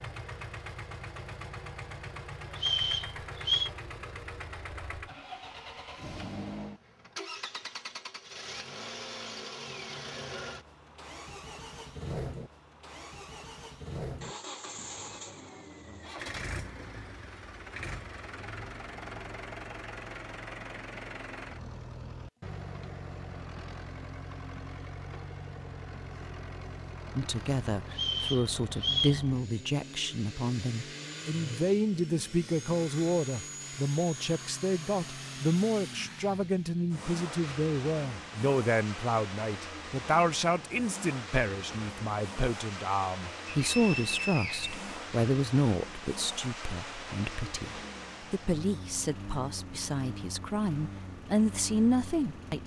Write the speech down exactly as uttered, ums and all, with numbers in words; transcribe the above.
And together threw a sort of dismal dejection upon him. In vain did the speaker call to order. The more checks they got, the more extravagant and inquisitive they were. Know then, proud knight, that thou shalt instant perish neath my potent arm. He saw distrust, where there was naught but stupor and pity. The police had passed beside his crime, and had seen nothing. Like